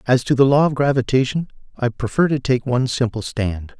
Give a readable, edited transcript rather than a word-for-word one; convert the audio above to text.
As to the law of gravitation, I prefer to take one simple stand.